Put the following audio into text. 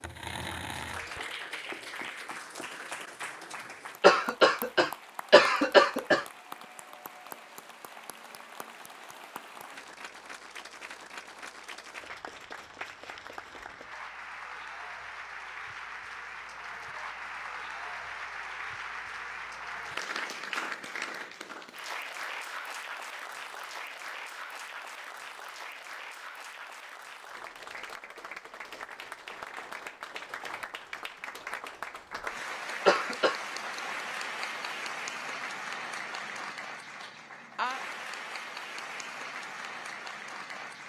(no speech)